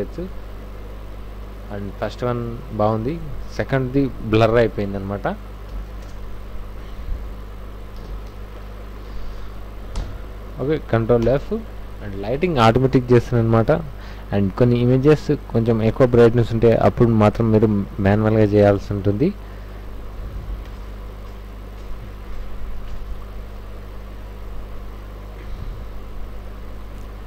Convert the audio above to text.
And first one బాగుంది, సెకండ్ది blur అయిపోయింది అనమాట. Okay, control F and lighting automatic చేస్తుంది అనమాట. అండ్ కొన్ని ఇమేజెస్ కొంచెం ఎక్కువ బ్రైట్నెస్ ఉంటే అప్పుడు మాత్రం మీరు మాన్యువల్గా చేయాల్సి ఉంటుంది.